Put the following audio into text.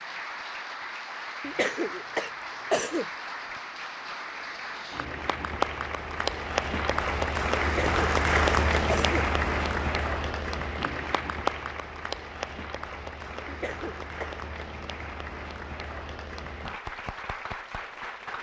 (no speech)